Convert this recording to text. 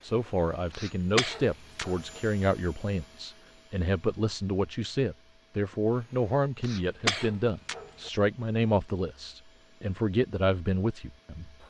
So far, I've taken no step towards carrying out your plans, and have but listened to what you said. Therefore, no harm can yet have been done. Strike my name off the list, and forget that I've been with you.